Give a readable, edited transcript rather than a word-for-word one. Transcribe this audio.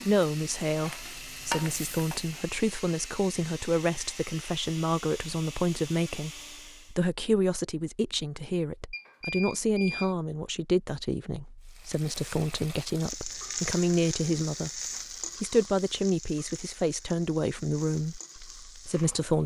"No, Miss Hale," said Mrs. Thornton, her truthfulness causing her to arrest the confession Margaret was on the point of making, though her curiosity was itching to hear it. "I do not see any harm in what she did that evening," said Mr. Thornton, getting up and coming near to his mother. He stood by the chimney-piece with his face turned away from the room. Said Mr. Thornton,